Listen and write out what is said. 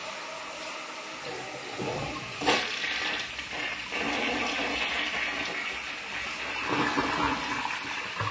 (no speech)